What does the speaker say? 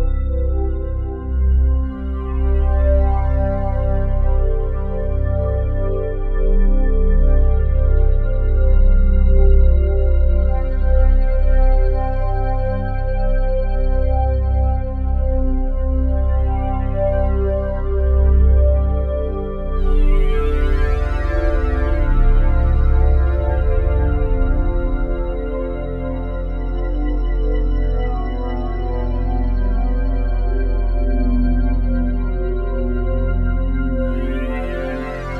(no speech)